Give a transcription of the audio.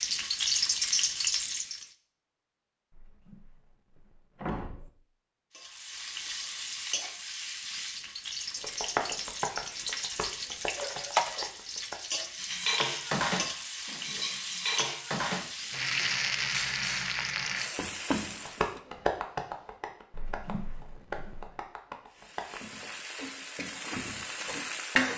(no speech)